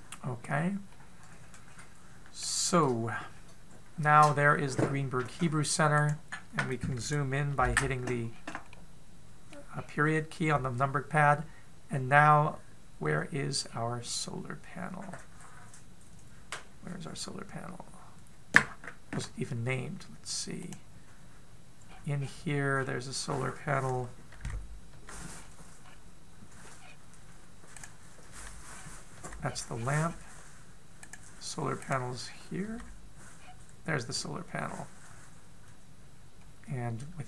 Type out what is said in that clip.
Okay. So now there is the Greenberg Hebrew Center, and we can zoom in by hitting the period key on the numbered pad. And now, where is our solar panel? Where is our solar panel? Was it even named? Let's see. In here, there's a solar panel. That's the lamp. Solar panel's here. There's the solar panel. And